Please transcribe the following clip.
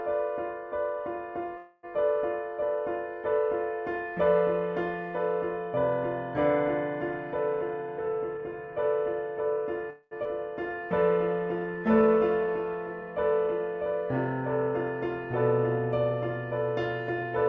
(no speech)